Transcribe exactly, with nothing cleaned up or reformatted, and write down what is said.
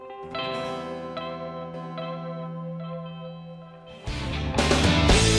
(no speech)